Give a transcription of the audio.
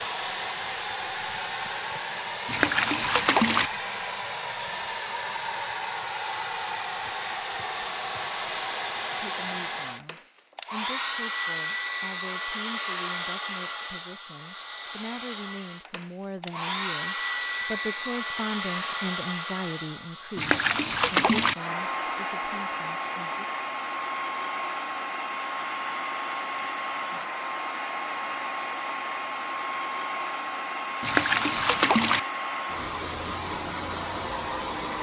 Take a move now. In this hopeful, although painfully indefinite position, the matter remained for more than a year, but the correspondence and anxiety increased, and with them disappointments and